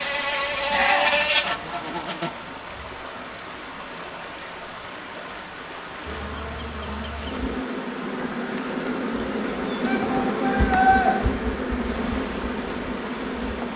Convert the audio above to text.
(no speech)